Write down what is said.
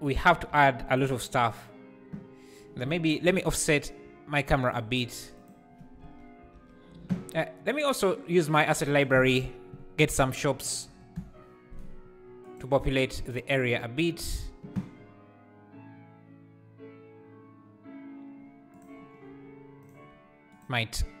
we have to add a lot of stuff. Then maybe let me offset my camera a bit. Let me also use my asset library, get some shops to populate the area a bit. Might